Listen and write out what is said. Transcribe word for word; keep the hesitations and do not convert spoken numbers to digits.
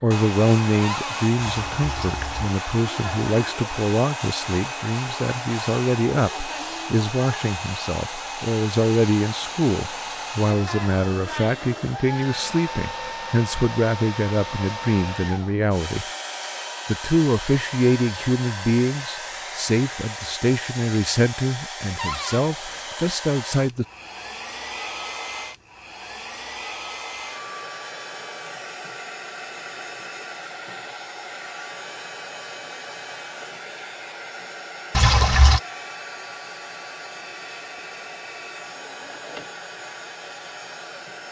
or the well-named dreams of comfort, when the person who likes to prolong his sleep dreams that he's already up, is washing himself, or is already in school, while as a matter of fact he continues sleeping, hence would rather get up in a dream than in reality. The two officiating human beings, safe at the stationary center, and himself just outside the